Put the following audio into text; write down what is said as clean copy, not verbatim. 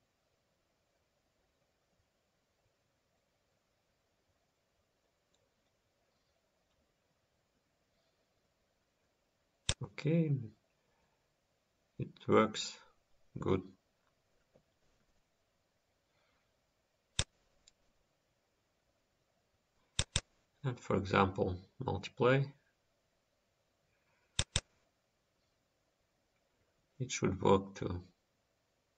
Okay, it works good. And for example, multiply. It should work too.